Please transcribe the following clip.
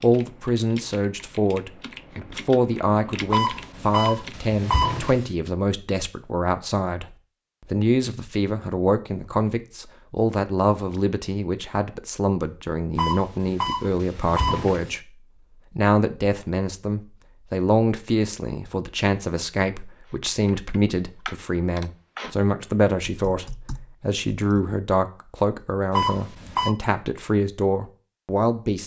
All the prisoners surged forward, and before the eye could wink, 5, 10, 20 of the most desperate were outside. The news of the fever had awoke in the convicts all that love of liberty which had but slumbered during the monotony of the earlier part of the voyage. Now that death menaced them, they longed fiercely for the chance of escape which seemed permitted to free men. So much the better, she thought, as she drew her dark cloak around her and tapped at Freya's door. Wild beasts